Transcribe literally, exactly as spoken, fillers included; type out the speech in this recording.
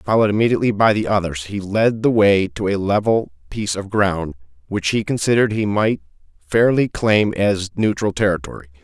followed immediately by the others. He led the way to a level piece of ground, which he considered he might fairly claim as neutral territory.